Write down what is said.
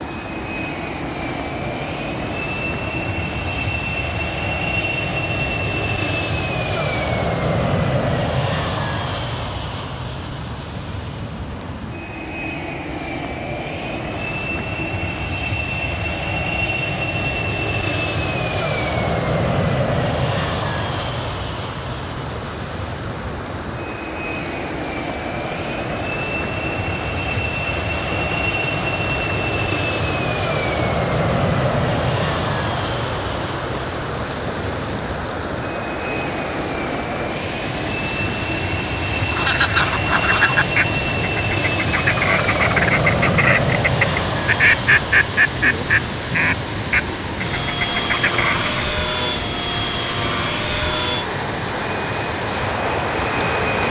(no speech)